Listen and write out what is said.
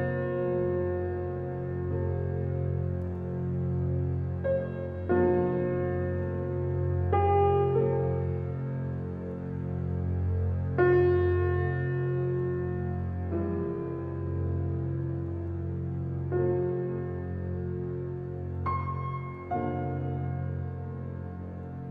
(no speech)